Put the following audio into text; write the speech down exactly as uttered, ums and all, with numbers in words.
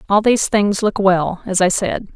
All these things look well, as I said.